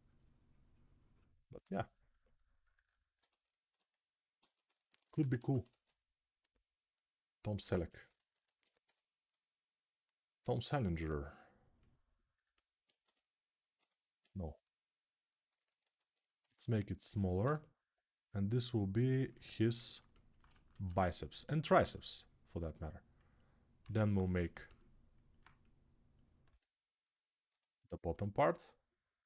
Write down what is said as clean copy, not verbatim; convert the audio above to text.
But yeah. Could be cool. Tom Selleck. Tom Salinger. No. Let's make it smaller. And this will be his biceps and triceps, for that matter. Then we'll make the bottom part.